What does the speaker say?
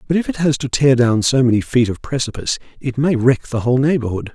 But if it has to tear down so many feet of precipice, it may wreck the whole neighborhood.